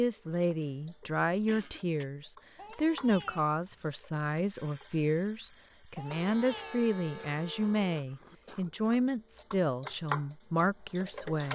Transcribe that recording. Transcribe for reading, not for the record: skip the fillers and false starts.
Dearest lady, dry your tears. There's no cause for sighs or fears. Command as freely as you may. Enjoyment still shall mark your sway.